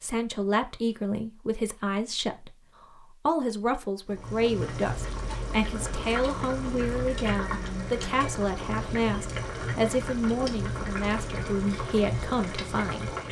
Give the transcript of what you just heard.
Sancho leapt eagerly, with his eyes shut. All his ruffles were grey with dust, and his tail hung wearily down the castle at half-mast, as if in mourning for the master whom he had come to find.